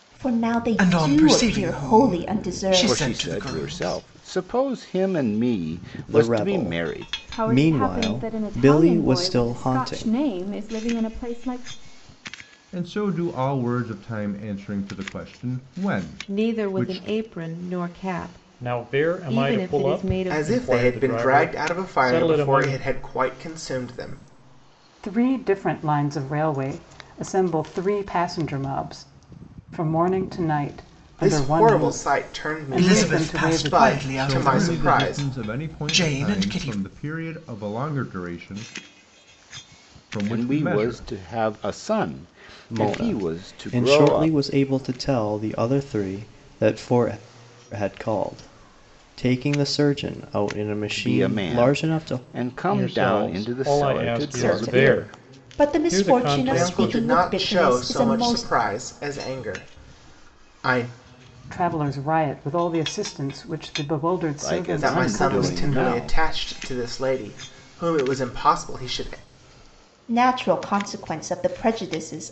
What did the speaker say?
For now they do appear wholly undeserved. She said to herself, suppose him and me was to be married. Meanwhile, Billy was still haunting. Name is living in a place like... And so do all words of time answering to the question, when? Neither with an apron nor cap. Now where am I to pull up? As if they had been dragged out of a fire before it had quite consumed them. 3 different lines of railway assemble 3 passenger mobs, from morning to night. This horrible sight turned me. Elizabeth passed quietly out to my surprise. Jane and Kitty. From the period of a longer duration, from which we was to have a son, and he was to grow up. And shortly was able to tell the other 3 that 4 had called, taking the surgeon out in a machine large enough to and come down into the cellar to disappear. But the misfortune of speaking with bitterness is a most surprise as anger. Travelers riot with all the assistance which the bewildered servants that my son was tenderly attached to this lady, whom it was impossible he should. Natural consequence of the prejudices